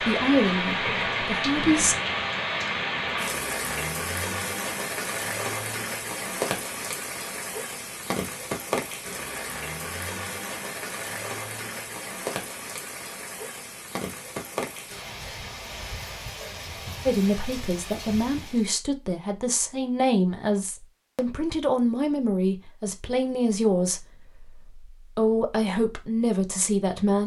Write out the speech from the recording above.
The irony, the hardest... read in the papers that the man who stood there had the same name as... imprinted on my memory as plainly as yours. Oh, I hope never to see that man.